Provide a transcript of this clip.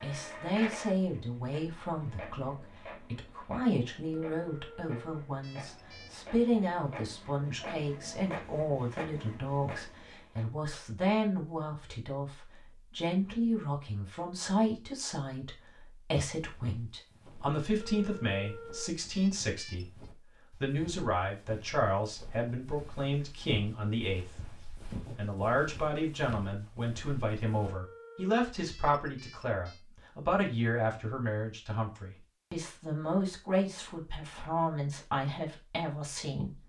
As they sailed away from the clock, it quietly rolled over once, spitting out the sponge cakes and all the little dogs, and was then wafted off, gently rocking from side to side as it went. On the 15th of May, 1660, the news arrived that Charles had been proclaimed king on the 8th, and a large body of gentlemen went to invite him over. He left his property to Clara, about a year after her marriage to Humphrey. It's the most graceful performance I have ever seen.